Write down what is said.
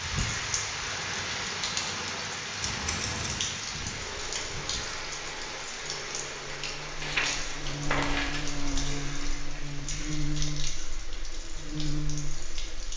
(no speech)